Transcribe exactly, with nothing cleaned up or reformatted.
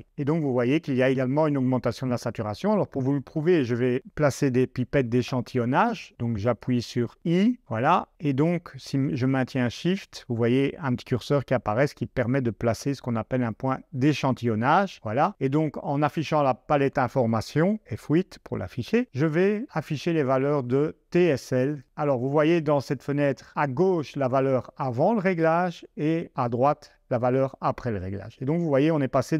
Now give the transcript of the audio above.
Et donc, vous voyez qu'il y a également une augmentation de la saturation. Alors, pour vous le prouver, je vais placer des pipettes d'échantillonnage. Donc, j'appuie sur I, voilà. Et donc, si je maintiens Shift, vous voyez un petit curseur qui apparaît, ce qui permet de placer ce qu'on appelle un point d'échantillonnage, voilà. Et donc, en affichant la palette information, F huit pour l'afficher, je vais afficher les valeurs de T S L. Alors, vous voyez dans cette fenêtre, à gauche, la valeur avant le réglage et à droite, la valeur après le réglage. Et donc, vous voyez, on est passé